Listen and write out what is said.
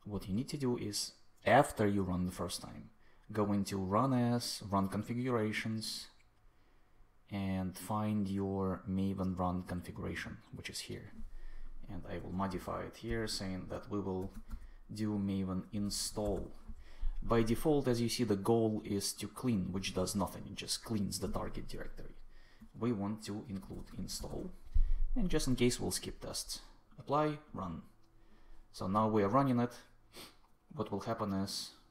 what you need to do is, after you run the first time, go into Run As, Run Configurations, and find your Maven Run configuration, which is here. And I will modify it here, saying that we will do Maven install. By default, as you see, the goal is to clean, which does nothing, it just cleans the target directory. We want to include install, and just in case we'll skip tests. Apply, run. So now we are running it. What will happen is